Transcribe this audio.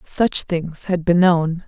Such things had been known.